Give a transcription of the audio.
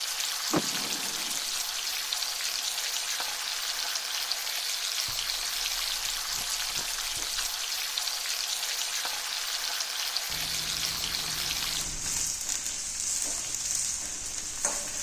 (no speech)